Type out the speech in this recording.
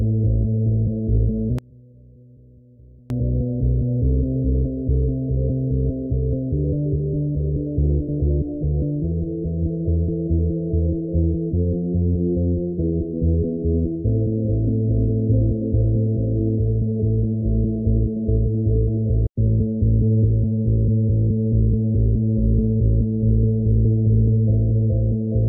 (no speech)